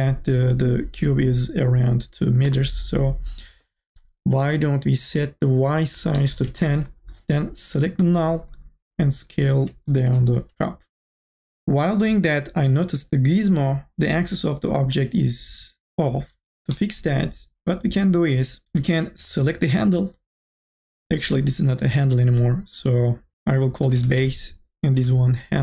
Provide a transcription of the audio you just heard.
that the cube is around 2 meters. So why don't we set the Y size to 10, then select the null and scale down the cup. While doing that, I noticed the gizmo, the axis of the object is off. To fix that, what we can do is we can select the handle. Actually, this is not a handle anymore, so I will call this base and this one handle.